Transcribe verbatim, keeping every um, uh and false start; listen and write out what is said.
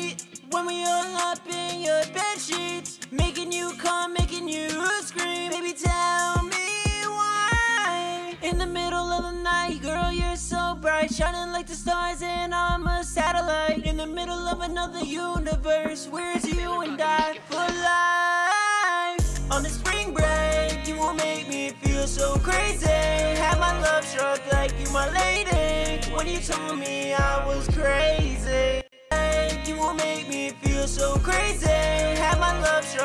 When we all up in your bed sheets, making you come, making you scream. Baby, tell me why. In the middle of the night, girl, you're so bright, shining like the stars and I'm a satellite. In the middle of another universe, where's you and I for life? On the spring break, you will make me feel so crazy. Have my love struck like you my lady. When you told me I was crazy, you will make me feel so crazy. Have my love struck